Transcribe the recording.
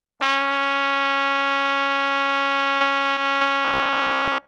(no speech)